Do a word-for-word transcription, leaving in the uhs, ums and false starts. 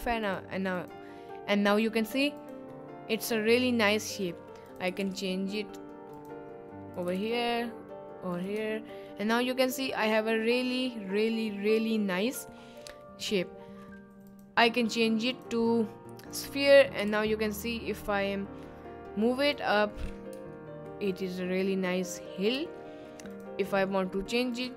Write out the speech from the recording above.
and now and now and now you can see it's a really nice shape. I can change it over here, over here, and now you can see I have a really really really nice shape. I can change it to sphere, and now you can see if I am move it up, it is a really nice hill. If I want to change it